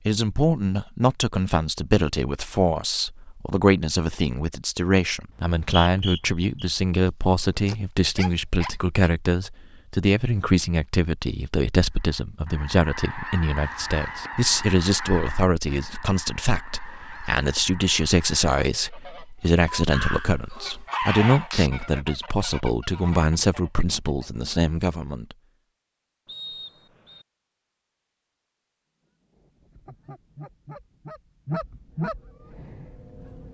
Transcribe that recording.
It is important not to confound stability with force, or the greatness of a thing with its duration. I am inclined to attribute the singular paucity of distinguished political characters to the ever-increasing activity of the despotism of the majority in the United States. This irresistible authority is a constant fact, and its judicious exercise is an accidental occurrence. I do not think that it is possible to combine several principles in the same government.